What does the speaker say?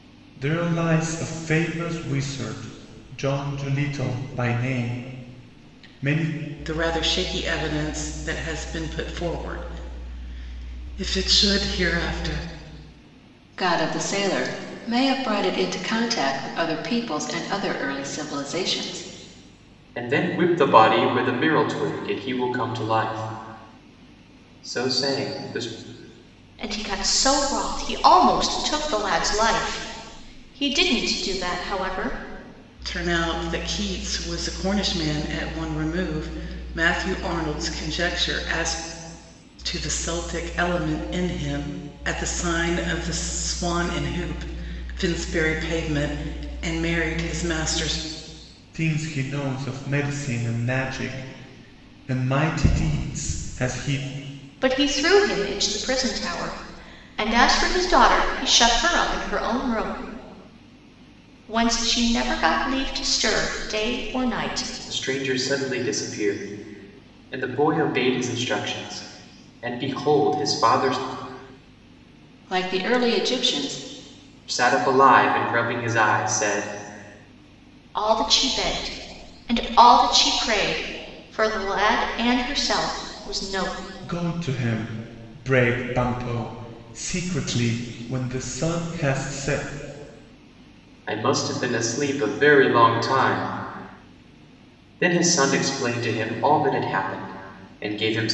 There lies a famous wizard, John Dolittle by name. The rather shaky evidence that has been put forward, if it should hereafter. God of the Sailor may have brought it into contact with other peoples and other early civilizations. And then whip the body with a miral twig and he will come to life. So saying, And he got so wroth he almost took the lad's life. He didn't do that, however. Turn out that Keats was a Cornish man at one remove. Matthew Arnold's conjecture as to the Celtic element in him at the sign of the Swan and Hoop, Finsbury pavement, and married his master's. Things he knows of medicine and magic, and mighty deeds has he. But he threw him into the prison tower, and as for his daughter, he shut her up in her own room, whence she never got leave to stir day or night. The stranger suddenly disappeared, and the boy obeyed his instructions, and behold, his father, like the early Egyptians, sat up alive and rubbing his eyes, said, All that she begged, and all that she prayed, for the lad and herself, was no. Go to him, brave Bumpo, secretly, when the sun has set. I must have been asleep a very long time. Then his son explained to him all that had happened, and gave him